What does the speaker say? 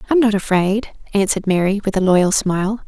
"I'm not afraid," answered Mary with a loyal smile.